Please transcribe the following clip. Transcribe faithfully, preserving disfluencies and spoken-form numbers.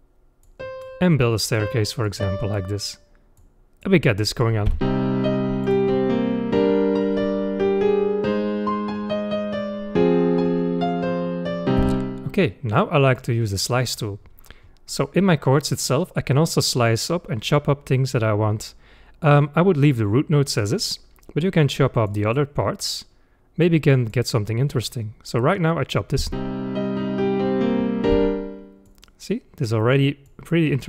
and build a staircase, for example, like this. And we get this going on. Okay, now I like to use the slice tool. So in my chords itself, I can also slice up and chop up things that I want. Um, I would leave the root notes as is, but you can chop up the other parts. Maybe you can get something interesting. So right now I chop this. See, this is already pretty interesting.